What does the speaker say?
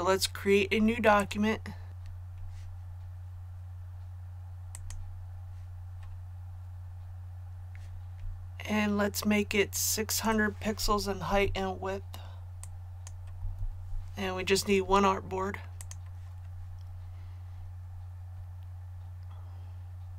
Let's create a new document. And let's make it 600 pixels in height and width. And we just need one artboard.